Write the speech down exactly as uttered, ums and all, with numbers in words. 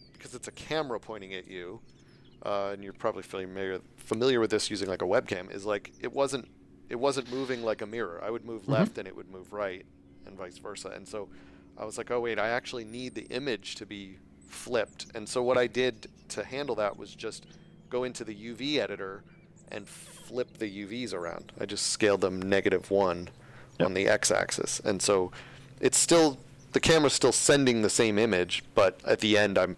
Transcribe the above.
because it's a camera pointing at you, uh, and you're probably familiar familiar with this using like a webcam, is like it wasn't it wasn't moving like a mirror. I would move mm-hmm. left and it would move right, and vice versa. And so I was like, oh wait, I actually need the image to be flipped. And so what I did to handle that was just go into the U V editor and flip the U Vs around. I just scaled them negative one yep. on the x-axis, and so it's still, the camera's still sending the same image, but at the end I'm